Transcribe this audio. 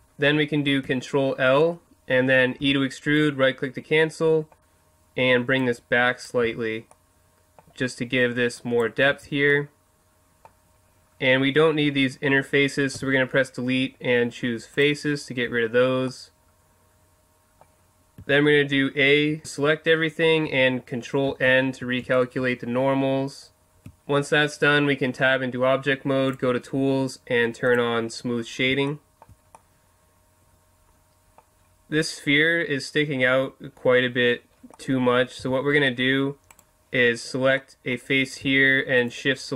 Then we can do Control L and then E to extrude, right click to cancel, and bring this back slightly just to give this more depth here. And we don't need these interfaces, so we're going to press delete and choose faces to get rid of those. Then we're going to do A, select everything, and Control N to recalculate the normals. Once that's done, we can tab into object mode, go to tools, and turn on smooth shading. This sphere is sticking out quite a bit too much, so what we're going to do is select a face here and shift select